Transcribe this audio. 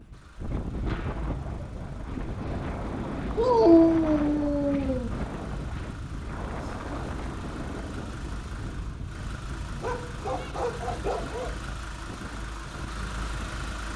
(no speech)